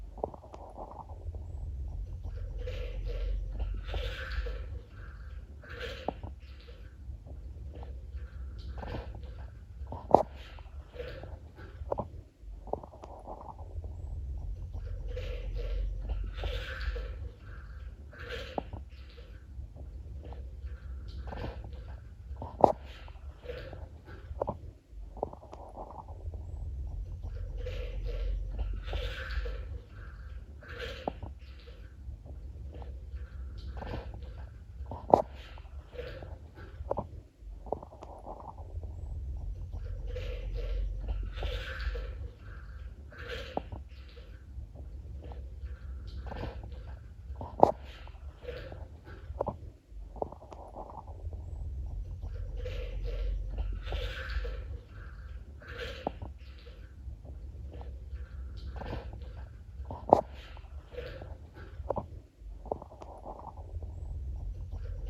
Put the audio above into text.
(no speech)